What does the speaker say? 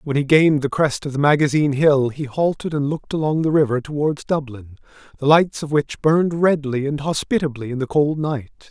When he gained the crest of the Magazine Hill, he halted and looked along the river towards Dublin, the lights of which burned redly and hospitably in the cold night.